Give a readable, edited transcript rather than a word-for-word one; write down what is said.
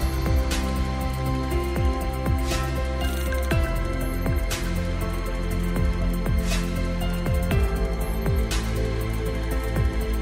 (no speech)